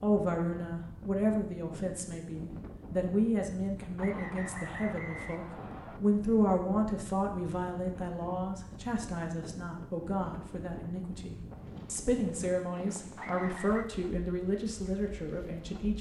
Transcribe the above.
O Varuna, whatever the offense may be, that we as men commit against the heavenly folk, when through our want of thought we violate thy laws, chastise us not, O God, for that iniquity. Spitting ceremonies are referred to in the religious literature of ancient Egypt.